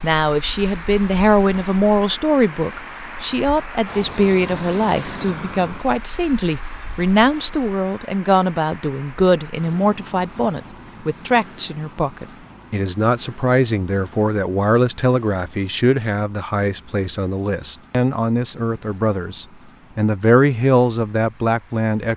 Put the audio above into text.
Now, if she had been the heroine of a moral storybook, she ought at this period of her life to have become quite saintly, renounced the world, and gone about doing good in a mortified bonnet, with tracts in her pocket. It is not surprising, therefore, that wireless telegraphy should have the highest place on the list. Men on this earth are brothers, and the very hills of that black land